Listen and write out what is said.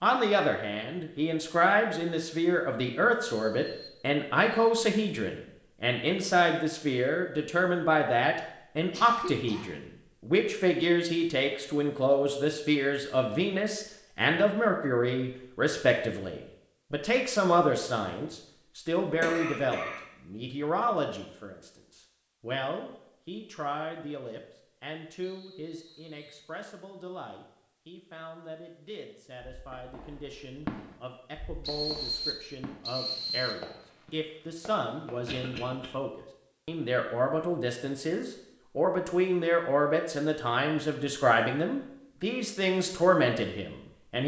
On the other hand, he inscribes in the sphere of the earth's orbit an icosahedron, and inside the sphere, determined by that, an octahedron, which figures he takes to enclose the spheres of Venus and of Mercury respectively. But take some other science, still barely developed, meteorology, for instance. Well, he tried the ellipse, and to his inexpressible delight, he found that it did satisfy the condition of equable description of areas, if the sun was in one focus, between their orbital distances, or between their orbits and the times of describing them. These things tormented him, and